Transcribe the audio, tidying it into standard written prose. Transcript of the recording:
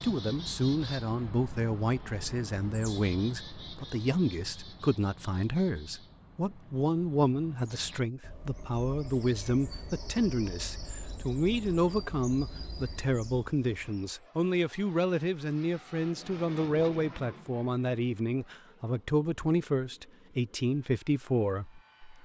2 of them soon had on both their white dresses and their wings, but the youngest could not find hers. What one woman had the strength, the power, the wisdom, the tenderness to meet and overcome the terrible conditions? Only a few relatives and near friends stood on the railway platform on that evening of October 21st, 1854.